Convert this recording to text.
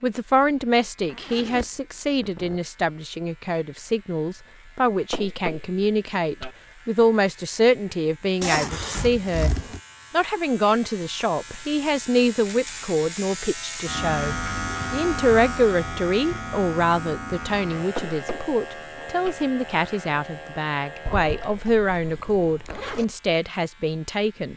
With the foreign domestic, he has succeeded in establishing a code of signals by which he can communicate, with almost a certainty of being able to see her. Not having gone to the shop, he has neither whipcord nor pitch to show. The interrogatory, or rather the tone in which it is put, tells him the cat is out of the bag, of her own accord, instead has been taken.